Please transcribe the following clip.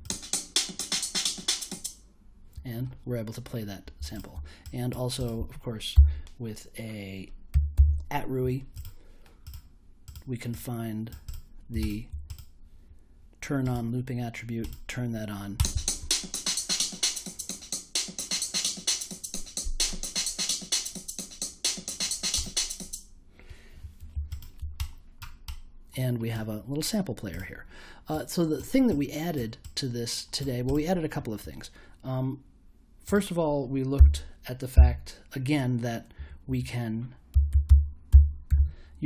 And we're able to play that sample. And also, of course, with a @Rui, we can find the turn on looping attribute, turn that on. And we have a little sample player here. So the thing that we added to this today, well, we added a couple of things. First of all, we looked at the fact, again, that we can